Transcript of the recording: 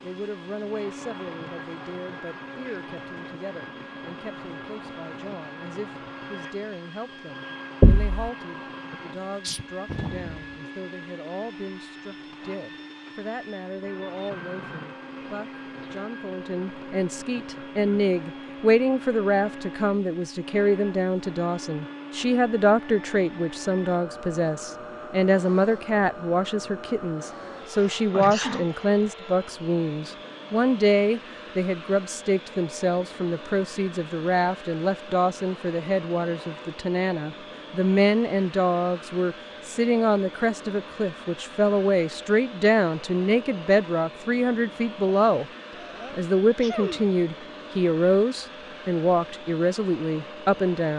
They would have run away severally had they dared, but fear kept them together, and kept him close by John, as if his daring helped them. When they halted, the dogs dropped down, as though they had all been struck dead. For that matter, they were all loafing, Buck, John Thornton, and Skeet, and Nig, waiting for the raft to come that was to carry them down to Dawson. She had the doctor trait which some dogs possess, and as a mother cat washes her kittens, so she washed and cleansed Buck's wounds. One day they had grub-staked themselves from the proceeds of the raft and left Dawson for the headwaters of the Tanana. The men and dogs were sitting on the crest of a cliff which fell away straight down to naked bedrock 300 feet below. As the whipping continued, he arose and walked irresolutely up and down.